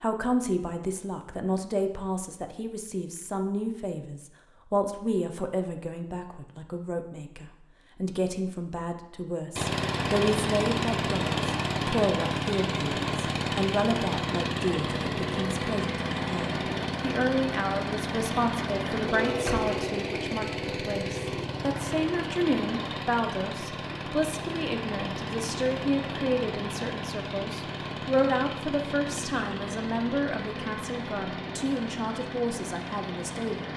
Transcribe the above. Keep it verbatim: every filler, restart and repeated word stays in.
How comes he by this luck that not a day passes that he receives some new favours, whilst we are forever going backward like a rope-maker, and getting from bad to worse, though we slave like dogs, toil like field-beings, and run about like deer to get the king's pleasure on the head? The early hour was responsible for the bright solitude which marked the place. That same afternoon, Baldos, blissfully ignorant of the stir he had created in certain circles, rode out for the first time as a member of the castle guard. Two enchanted horses I had in the stable,